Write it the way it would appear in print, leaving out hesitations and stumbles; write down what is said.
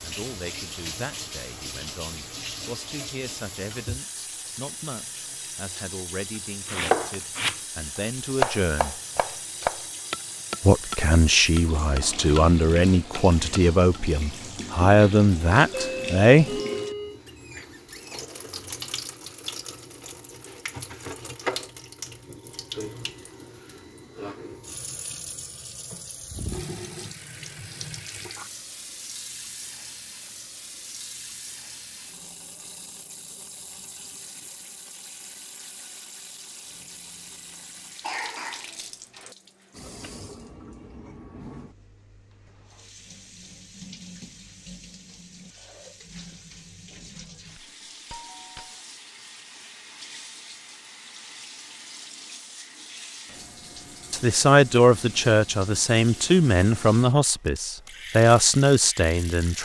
and all they could do that day, he went on, was to hear such evidence, not much, as had already been collected, and then to adjourn. What can she rise to under any quantity of opium? Higher than that, eh? The side door of the church are the same two men from the hospice. They are snow-stained and